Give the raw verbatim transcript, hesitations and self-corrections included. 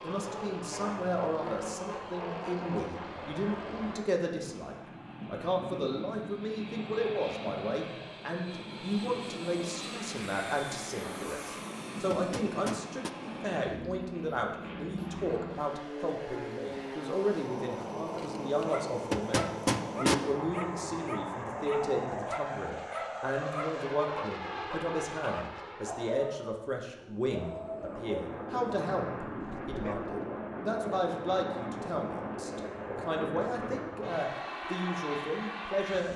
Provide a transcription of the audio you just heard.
There must have been somewhere or other something in me you didn't altogether dislike. I can't for the life of me think what it was, by the way, and you want to lay stress on that and to say the rest. So I think I'm strictly fair in pointing that out when you talk about helping me, because already within half a dozen yards of your men, we were moving scenery from the theatre into the tumbler, and one of the workmen put up his hand as the edge of a fresh wing appeared. How to help? He demanded. That's what I would like you to tell me next. What kind of way? I think, uh, the usual thing. Pleasure